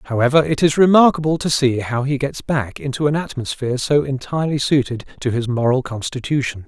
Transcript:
However, it is remarkable to see how he gets back into an atmosphere so entirely suited to his moral constitution.